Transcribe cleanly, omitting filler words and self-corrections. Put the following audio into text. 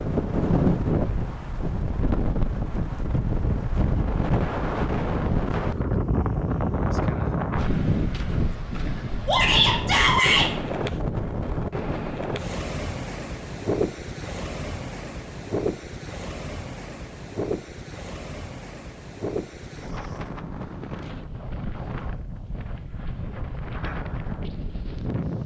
(no speech)